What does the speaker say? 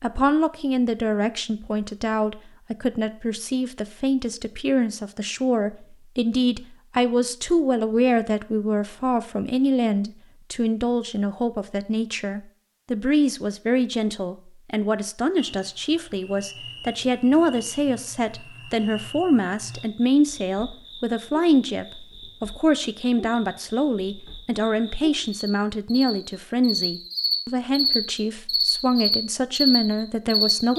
Upon looking in the direction pointed out, I could not perceive the faintest appearance of the shore. Indeed, I was too well aware that we were far from any land to indulge in a hope of that nature. The breeze was very gentle, and what astonished us chiefly was that she had no other sails set than her foremast and mainsail with a flying jib. Of course she came down but slowly, and our impatience amounted nearly to frenzy. The handkerchief swung it in such a manner that there was no